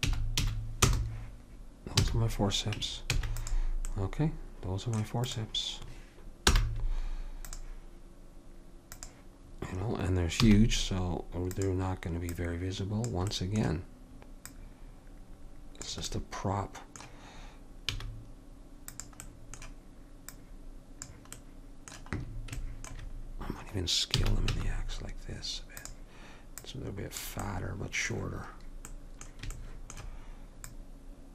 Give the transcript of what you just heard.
Those are my forceps. Okay, those are my forceps. You know, and they're huge, so they're not going to be very visible once again. It's just a prop. I might even scale them in the axe like this a bit. So they're a bit fatter but shorter.